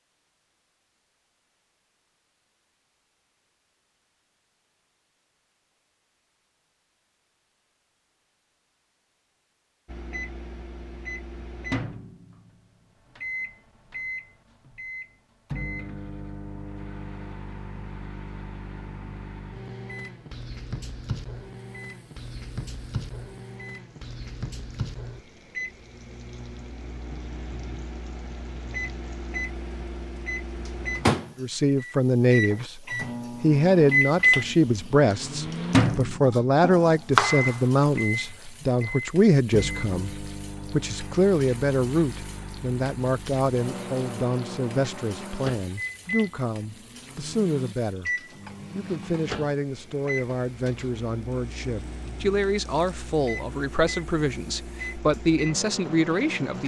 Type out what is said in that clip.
Received from the natives, he headed not for Sheba's breasts, but for the ladder-like descent of the mountains down which we had just come, which is clearly a better route than that marked out in old Don Silvestra's plan. Do come, the sooner the better. You can finish writing the story of our adventures on board ship. Tuileries are full of repressive provisions, but the incessant reiteration of